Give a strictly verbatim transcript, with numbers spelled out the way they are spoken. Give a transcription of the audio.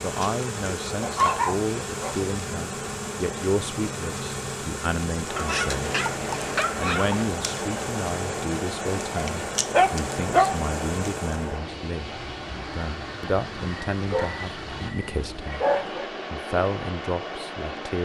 For I no sense at all of feeling have, yet your sweet lips do animate my soul. And when your speaking eyes do this way turn, methinks my wounded members live, burn. Up intending to have me kissed her, and fell in drops like tears.